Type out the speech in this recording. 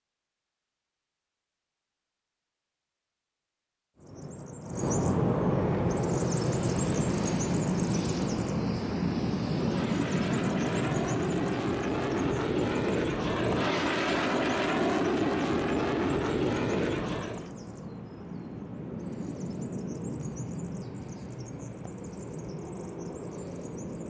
(no speech)